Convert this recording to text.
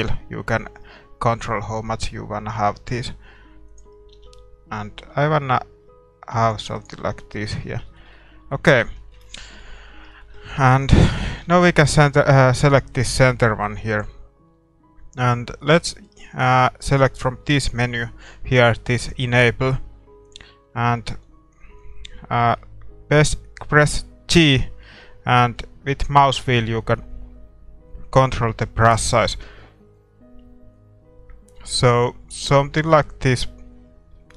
you can control how much you wanna have this. And I wanna have something like this here. Okay. And now we can select this center one here. And let's select from this menu here this enable. And press G, and with mouse wheel you can control the brush size. So something like this